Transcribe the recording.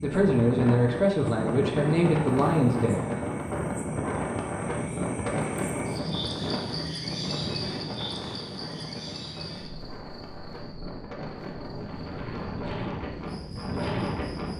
The prisoners, in their expressive language, have named it the Lion's Den.